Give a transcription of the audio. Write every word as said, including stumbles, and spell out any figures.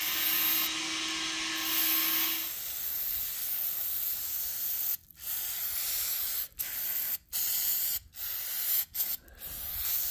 (no speech)